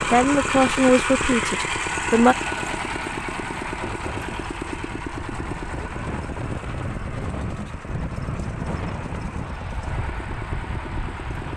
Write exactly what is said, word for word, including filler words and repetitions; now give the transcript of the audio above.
Then the caution was repeated. The mu-